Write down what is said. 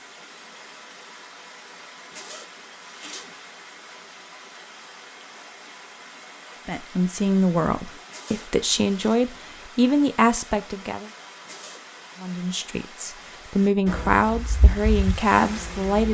And seeing the world. That she enjoyed even the aspect of gathering London streets, the moving crowds, the hurrying cabs, the lighted